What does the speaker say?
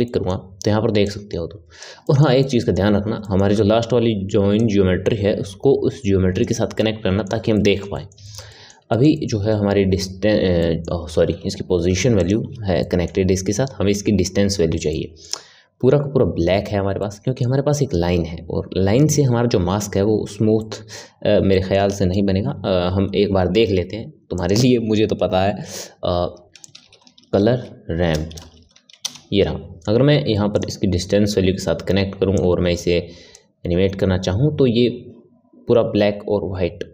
Click करूँगा तो यहाँ पर देख सकते हो तो। और हाँ, एक चीज़ का ध्यान रखना, हमारी जो लास्ट वाली जॉइन ज्योमेट्री है उसको उस ज्योमेट्री के साथ कनेक्ट करना ताकि हम देख पाएँ। अभी जो है हमारी इसकी पोजीशन वैल्यू है कनेक्टेड इसके साथ, हमें इसकी डिस्टेंस वैल्यू चाहिए। पूरा का पूरा ब्लैक है हमारे पास क्योंकि हमारे पास एक लाइन है और लाइन से हमारा जो मास्क है वो स्मूथ मेरे ख्याल से नहीं बनेगा। हम एक बार देख लेते हैं तुम्हारे लिए, मुझे तो पता है। कलर रैम्प ये रहा। अगर मैं यहाँ पर इसकी डिस्टेंस वैल्यू के साथ कनेक्ट करूँ और मैं इसे एनिमेट करना चाहूँ तो ये पूरा ब्लैक और वाइट